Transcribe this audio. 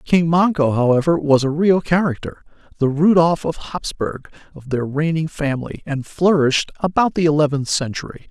King Manco, however, was a real character, the Rudolf of Habsburg of their reigning family, and flourished about the 11th century.